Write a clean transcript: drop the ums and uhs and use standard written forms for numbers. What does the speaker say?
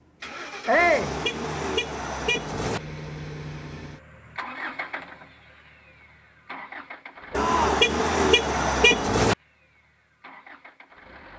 Hey!